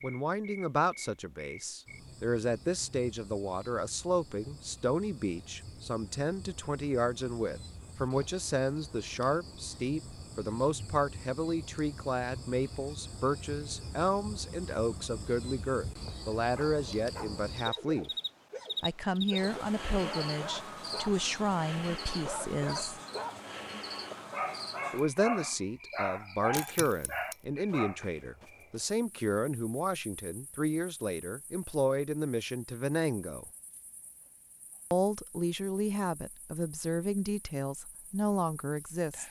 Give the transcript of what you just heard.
When winding about such a base, there is at this stage of the water a sloping, stony beach, some 10 to 20 yards in width, from which ascends the sharp, steep, for the most part heavily tree-clad maples, birches, elms, and oaks of goodly girth, the latter as yet in but half leaf. I come here on a pilgrimage to a shrine where peace is. It was then the seat of Barney Curran, an Indian trader, the same Curran whom Washington, 3 years later, employed in the mission to Venango. The old leisurely habit of observing details no longer exists.